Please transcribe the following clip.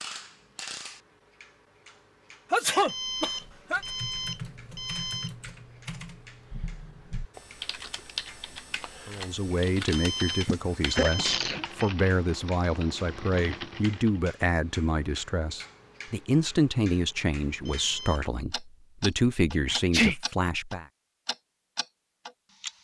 As a way to make your difficulties less, forbear this violence, I pray. You do but add to my distress. The instantaneous change was startling. The two figures seemed to flash back.